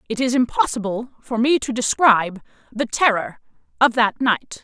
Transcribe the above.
It is impossible for me to describe the terror of that night.